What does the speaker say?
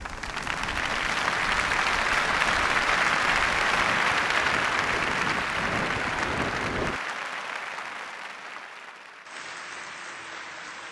(no speech)